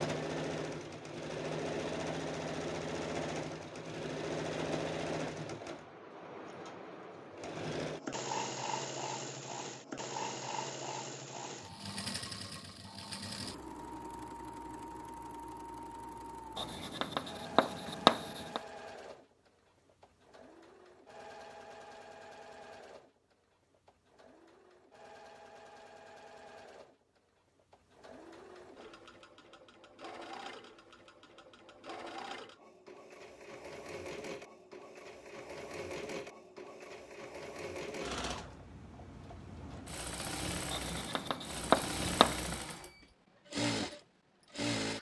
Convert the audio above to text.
(no speech)